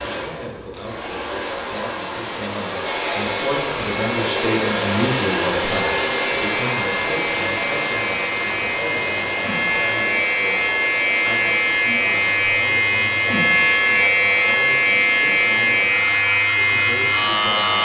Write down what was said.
One difficult outfit is Clark and his family, and the portions of the Denver Stadium unusually low tide, becoming the pitch black of the night and supposedly the unfathomable story. Eyewitnesses keep telling a tale of one story, and that one always comes quick and unbelievable. It deserves to be told now.